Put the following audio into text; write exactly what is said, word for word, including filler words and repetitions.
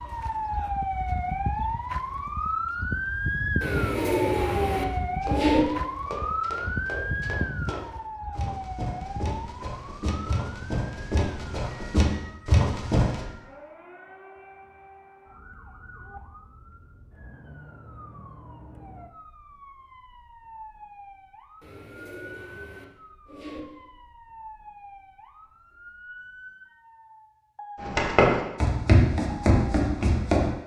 (no speech)